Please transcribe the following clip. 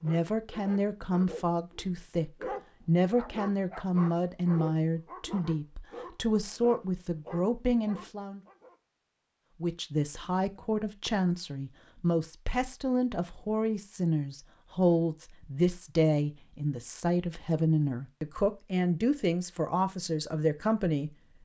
Never can there come fog too thick, never can there come mud and mire too deep, to assort with the groping and floundering which this High Court of Chancery, most pestilent of hoary sinners, holds this day in the sight of heaven and earth. To cook and do things for officers of their company